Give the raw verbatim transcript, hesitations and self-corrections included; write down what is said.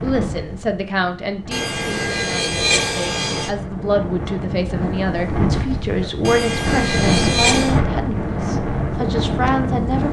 Listen, said the Count, and deep face, as the blood would to the face of any other. Its features wore an expression of smiling tenderness, such as Franz had never